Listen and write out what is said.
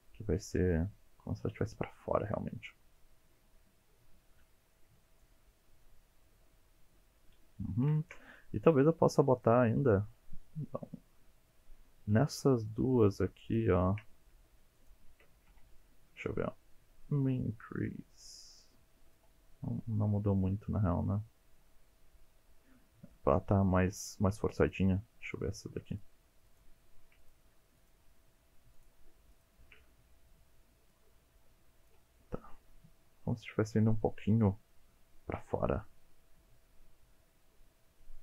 Que vai ser como se ela estivesse pra fora, realmente. E talvez eu possa botar ainda... Então, nessas duas aqui, ó. Deixa eu ver, ó. Increase. Não mudou muito, na real, né? Ela tá mais forçadinha. Deixa eu ver essa daqui. Tá. Como se estivesse indo um pouquinho pra fora.